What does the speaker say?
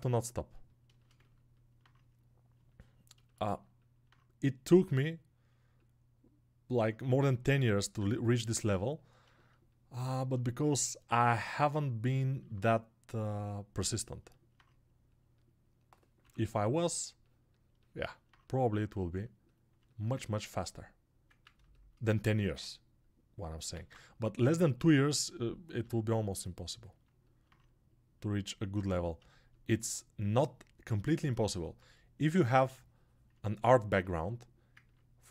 to not stop. It took me like more than 10 years to reach this level, but because I haven't been that persistent. If I was, yeah, probably it will be much faster than 10 years, what I'm saying. But less than 2 years, it will be almost impossible to reach a good level. It's not completely impossible. If you have an art background,